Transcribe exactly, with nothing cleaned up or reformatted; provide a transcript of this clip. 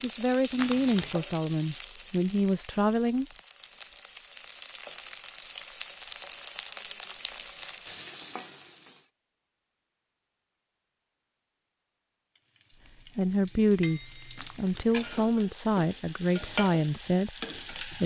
is very convenient for Solomon when he was traveling. And her beauty, until Solomon sighed a great sigh and said,